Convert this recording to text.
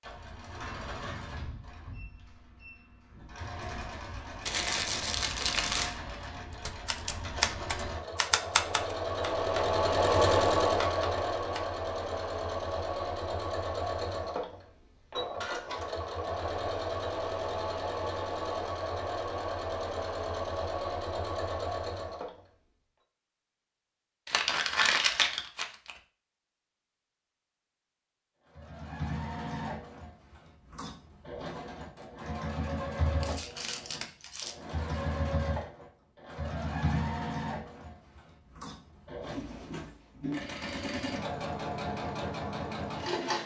(no speech)